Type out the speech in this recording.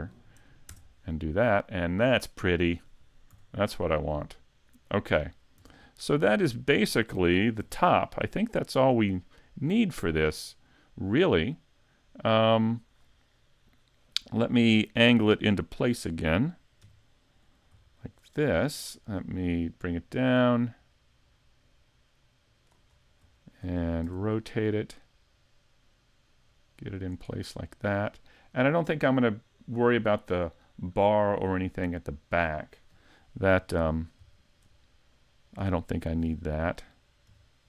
and do that, and that's pretty. That's what I want. Okay, so that is basically the top. I think that's all we need for this, really. Let me angle it into place again, like this. Let me bring it down and rotate it. Get it in place like that. And I don't think I'm going to worry about the bar or anything at the back. That I don't think I need that.